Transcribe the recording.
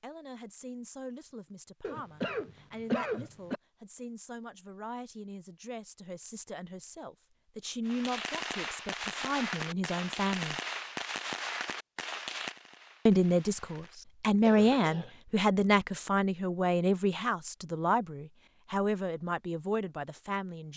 Eleanor had seen so little of Mr. Palmer, and in that little had seen so much variety in his address to her sister and herself, that she knew not what to expect to find him in his own family. And in their discourse, and Marianne, who had the knack of finding her way in every house to the library, however it might be avoided by the family in